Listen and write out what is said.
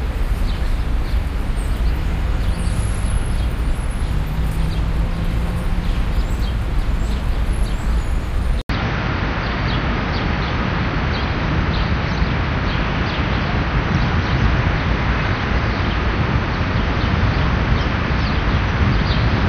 (no speech)